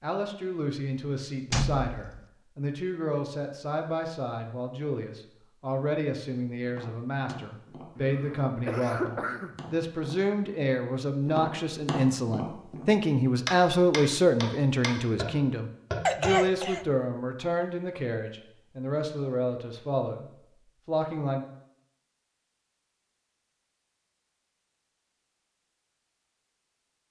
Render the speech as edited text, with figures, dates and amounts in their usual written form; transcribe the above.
Alice drew Lucy into a seat beside her, and the two girls sat side by side while Julius, already assuming the airs of a master, bade the company welcome. This presumed heir was obnoxious and insolent, thinking he was absolutely certain of entering into his kingdom. Julius with Durham returned in the carriage, and the rest of the relatives followed, flocking like